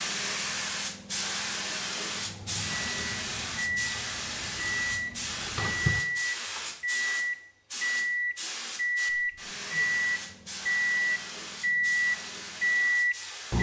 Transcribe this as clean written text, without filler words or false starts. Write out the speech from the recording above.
(no speech)